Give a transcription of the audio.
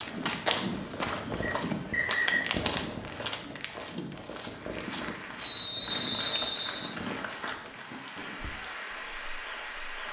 (no speech)